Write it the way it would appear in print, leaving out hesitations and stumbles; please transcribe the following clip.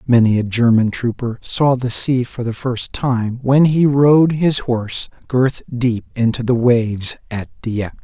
Many a German trooper saw the sea for the first time when he rode his horse girth deep into the waves at Dieppe.